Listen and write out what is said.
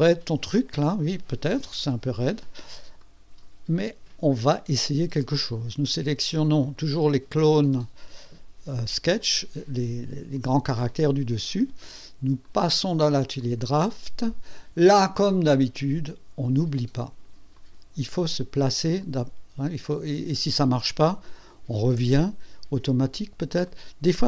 raide ton truc là, oui peut-être, c'est un peu raide, mais on va essayer quelque chose. Nous sélectionnons toujours les clones sketch, les grands caractères du dessus. Nous passons dans l'atelier draft. Là, comme d'habitude, on n'oublie pas. Il faut se placer, et si ça ne marche pas, on revient automatique peut-être. Des fois,